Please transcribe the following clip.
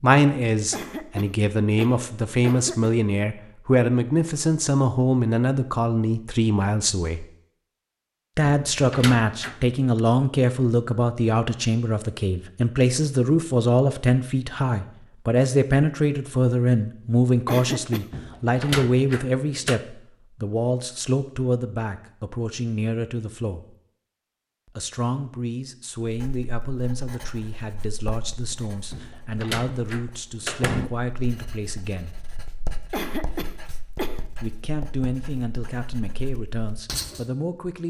Mine is," and he gave the name of the famous millionaire who had a magnificent summer home in another colony 3 miles away. Tad struck a match, taking a long, careful look about the outer chamber of the cave. In places, the roof was all of 10 feet high, but as they penetrated further in, moving cautiously, lighting the way with every step, the walls sloped toward the back, approaching nearer to the floor. A strong breeze swaying the upper limbs of the tree had dislodged the stones and allowed the roots to slip quietly into place again. "We can't do anything until Captain McKay returns, but the more quickly